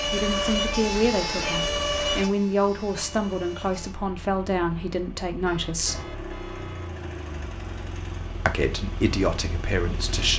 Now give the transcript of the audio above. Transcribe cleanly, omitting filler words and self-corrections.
He didn't seem to care where they took him, and when the old horse stumbled and close the pond fell down, he didn't take notice. Had idiotic appearance to